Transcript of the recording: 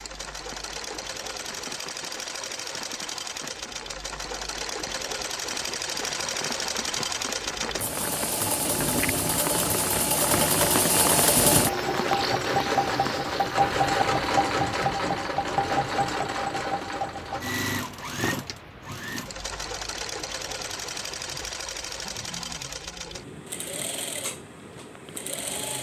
(no speech)